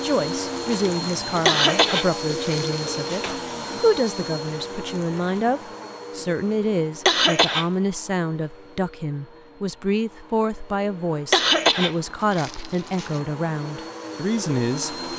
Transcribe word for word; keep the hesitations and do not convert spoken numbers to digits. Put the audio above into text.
"Joyce," resumed Miss Carlyle, abruptly changing the subject, "who does the governess put you in mind of? Certain it is that the ominous sound of 'Duck him' was breathed forth by a voice, and it was caught up and echoed around." "The reason is,